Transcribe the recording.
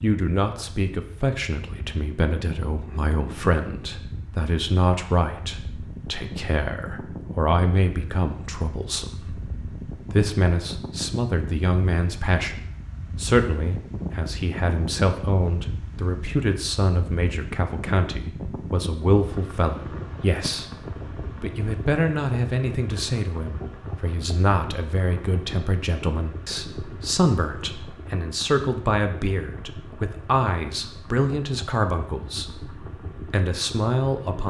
You do not speak affectionately to me, Benedetto, my old friend. That is not right. Take care, or I may become troublesome." This menace smothered the young man's passion. Certainly, as he had himself owned, the reputed son of Major Cavalcanti was a willful fellow. "Yes, but you had better not have anything to say to him, for he is not a very good-tempered gentleman. Sunburnt and encircled by a beard, with eyes brilliant as carbuncles, and a smile upon